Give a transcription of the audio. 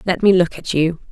Let me look at you.